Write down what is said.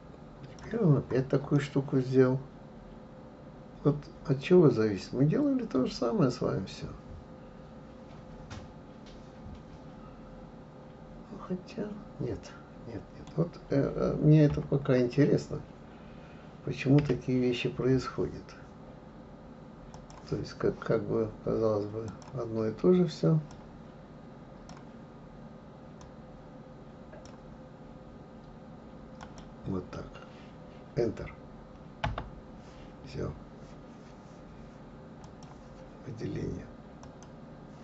Я вам опять такую штуку сделал. Вот от чего зависит? Мы делали то же самое с вами все. Хотя, нет. Вот мне это пока интересно, почему такие вещи происходят. То есть, как бы, казалось бы, одно и то же все. Вот так. Enter. Все. Выделение.